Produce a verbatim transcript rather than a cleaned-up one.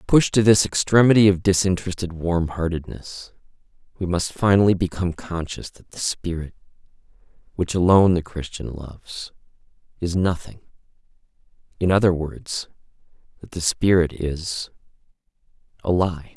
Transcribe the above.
Pushed to this extremity of disinterested warm-heartedness, we must finally become conscious that the Spirit, which alone the Christian loves, is nothing. In other words, that the Spirit is a lie.